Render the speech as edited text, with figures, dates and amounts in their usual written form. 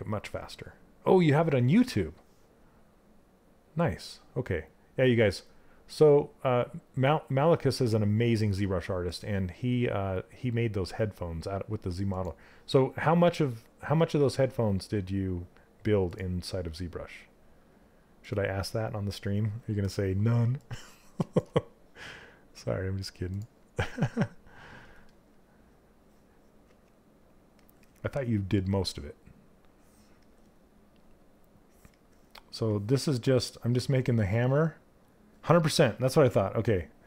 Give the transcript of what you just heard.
much faster. Oh, you have it on YouTube. Nice. Okay. Yeah, you guys. So Malachus is an amazing ZBrush artist, and he made those headphones out with the Z model. So how much of those headphones did you build inside of ZBrush? Should I ask that on the stream? Are you gonna say none? Sorry, I'm just kidding. I thought you did most of it. So this is just, I'm just making the hammer. 100%, that's what I thought. Okay,